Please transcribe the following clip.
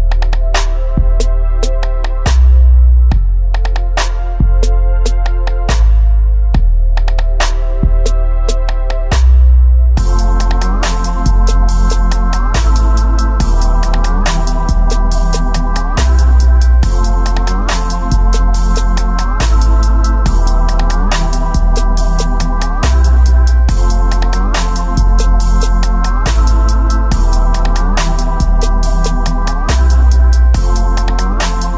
(no speech)